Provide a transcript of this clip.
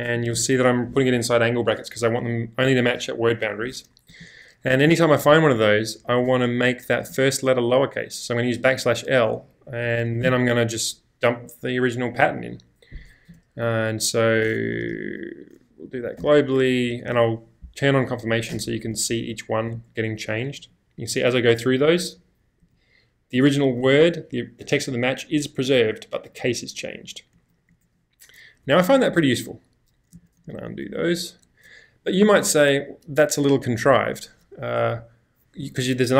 And you'll see that I'm putting it inside angle brackets because I want them only to match at word boundaries. And anytime I find one of those, I want to make that first letter lowercase. So I'm going to use \L, and then I'm going to just dump the original pattern in. And so we'll do that globally, and I'll turn on confirmation so you can see each one getting changed. You can see as I go through those, the original word, the text of the match is preserved, but the case is changed. Now I find that pretty useful. I'm going to undo those. But you might say that's a little contrived, because there's